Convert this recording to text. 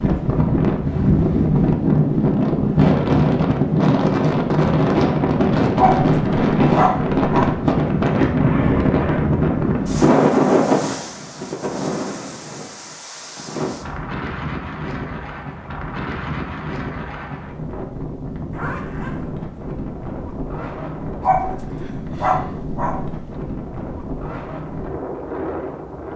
(no speech)